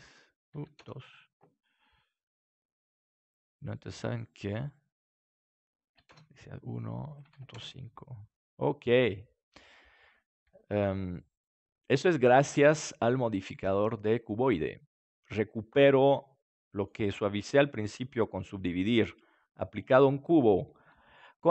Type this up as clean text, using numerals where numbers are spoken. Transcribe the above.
2. Nuestras anche 1.5. Ok. Eso es gracias al modificador de cuboide. Recupero lo que suavicé al principio con subdividir. Aplicado a un cubo.